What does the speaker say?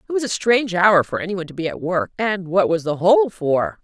It was a strange hour for anyone to be at work. And what was the hole for?